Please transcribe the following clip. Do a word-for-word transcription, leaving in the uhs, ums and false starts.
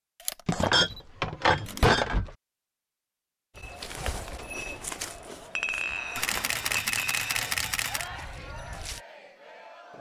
(no speech)